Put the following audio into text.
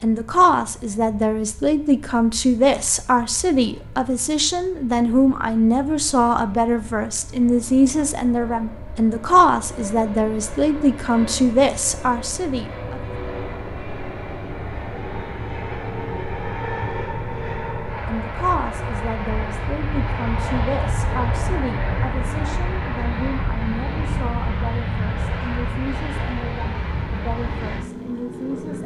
And the cause is that there is lately come to this, our city, a physician than whom I never saw a better versed in diseases and their remedies. And the cause is that there is lately come to this, our city. And the cause is that there is lately come to this, our city, a physician than whom I never saw a better versed in diseases and their remedies. A better versed in diseases